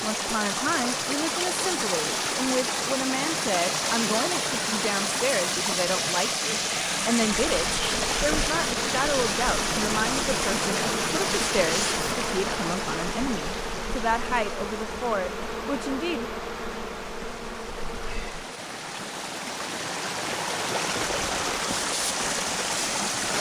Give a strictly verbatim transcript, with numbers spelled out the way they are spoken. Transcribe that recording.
Once upon a time, we lived in a simple age, in which when a man said, I'm going to kick you downstairs because I don't like you, and then did it, there was not a shadow of doubt in the mind of the person at the foot of the stairs that he had come upon an enemy, to that height over the fort, which indeed